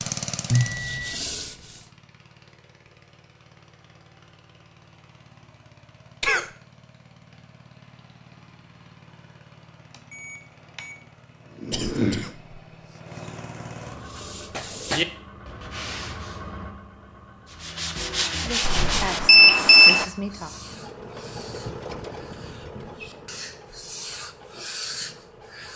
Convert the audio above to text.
This is me talking.